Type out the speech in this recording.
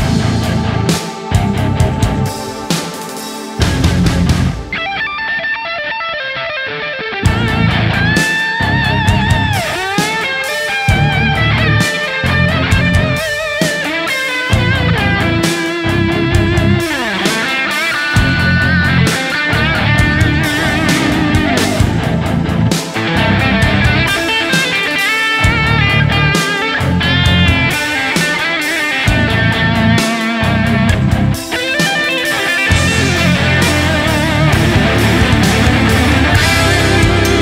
(no speech)